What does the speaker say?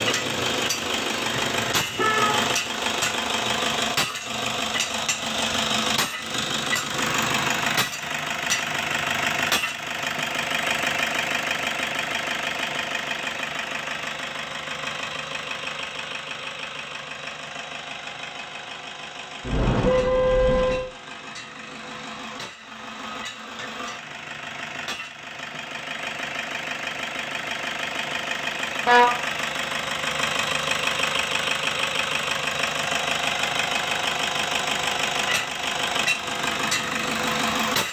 (no speech)